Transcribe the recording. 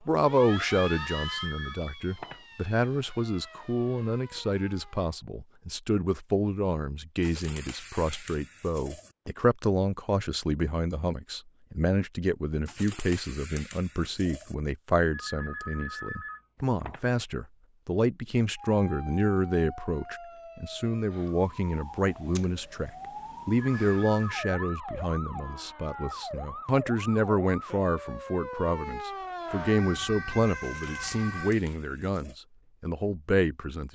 "Bravo!" shouted Johnson and the doctor. But Hatteras was as cool and unexcited as possible, and stood with folded arms, gazing at his prostrate foe. They crept along cautiously behind the hummocks, and managed to get within a few paces of him unperceived, when they fired simultaneously. "Come on, faster!" The light became stronger the nearer they approached, and soon they were walking in a bright, luminous track, leaving their long shadows behind them on the spotless snow. Hunters never went far from Fort Providence, for game was so plentiful that it seemed waiting their guns, and the whole bay presented